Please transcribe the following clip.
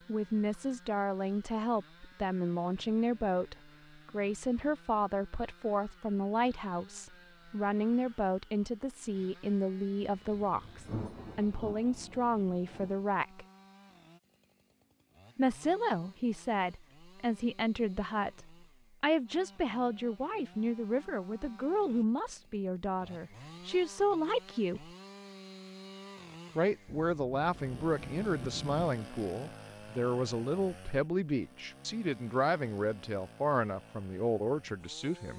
With Mrs. Darling to help them in launching their boat, Grace and her father put forth from the lighthouse, running their boat into the sea in the lee of the rocks, and pulling strongly for the wreck. "Macillo," he said, as he entered the hut, "I have just beheld your wife near the river with a girl who must be your daughter. She is so like you." Right where the Laughing Brook entered the Smiling Pool, there was a little pebbly beach. Seated and driving Redtail far enough from the old orchard to suit him,